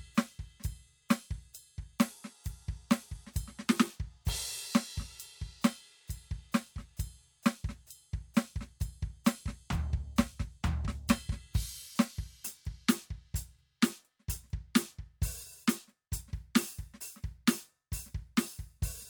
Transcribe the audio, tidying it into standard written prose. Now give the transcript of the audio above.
(no speech)